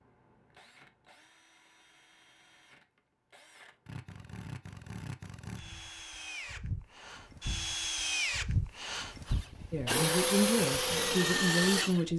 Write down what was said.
Here, music enjoy. Choose an evolution which is